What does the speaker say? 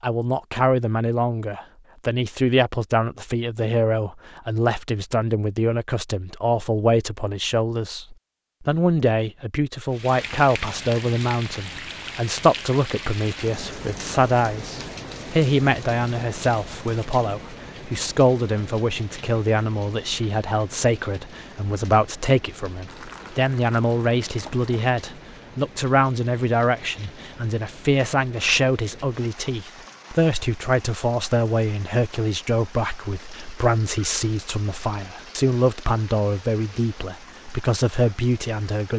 I will not carry them any longer." Then he threw the apples down at the feet of the hero, and left him standing with the unaccustomed, awful weight upon his shoulders. Then one day a beautiful white cow passed over the mountain, and stopped to look at Prometheus with sad eyes. Here he met Diana herself with Apollo, who scolded him for wishing to kill the animal that she had held sacred, and was about to take it from him. Then the animal raised his bloody head, looked around in every direction, and in a fierce anger showed his ugly teeth. Thirst, who tried to force their way in, Hercules drove back with brands he seized from the fire. Soon loved Pandora very deeply, because of her beauty and her good